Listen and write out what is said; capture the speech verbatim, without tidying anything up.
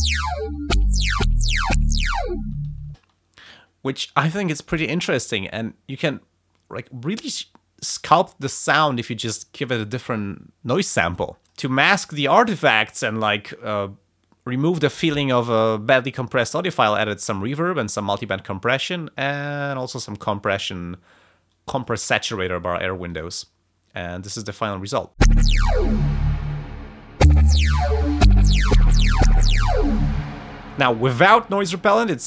which I think is pretty interesting, and you can like really sculpt the sound if you just give it a different noise sample to mask the artifacts and like uh, remove the feeling of a badly compressed audio file. Added some reverb and some multiband compression, and also some compression, compress saturator bar air windows. And this is the final result. Now, without noise repellent, it's